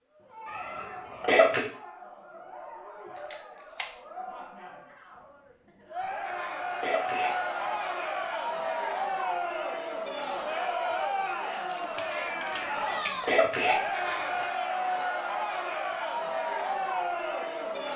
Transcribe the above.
(no speech)